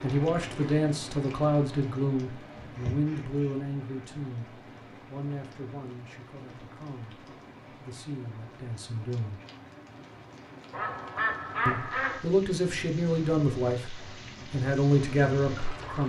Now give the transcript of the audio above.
And he watched the dance till the clouds did gloom, and the wind blew an angry tune. One after one she caught the calm, the sea in that dancing doom. It looked as if she had nearly done with life, and had only to gather up